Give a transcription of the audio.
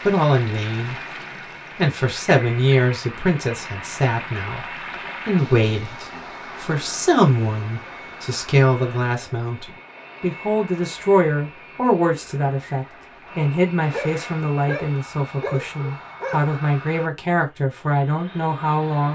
but all in vain. And for 7 years the princess had sat now, and waited for someone to scale the glass mountain. "Behold the destroyer," or words to that effect, and hid my face from the light in the sofa cushion. Out of my graver character for I don't know how long,